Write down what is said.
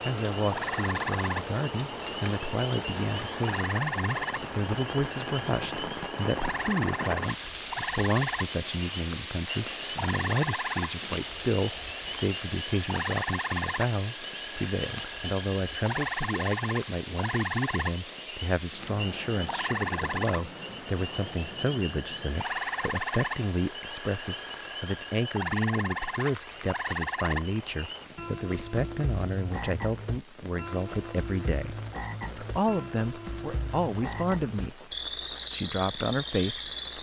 As I walked to and fro in the garden, and the twilight began to close around me, their little voices were hushed, and that peculiar silence which belongs to such an evening in the country, when the widest trees are quite still, save for the occasional droppings from their boughs, prevailed. And although I trembled for the agony it might one day be to him to have his strong assurance shivered at a blow, there was something so religious in it, so affectingly expressive of its anchor being in the purest depths of his fine nature, that the respect and honor in which I held them were exalted every day. For all of them were always fond of me. She dropped on her face,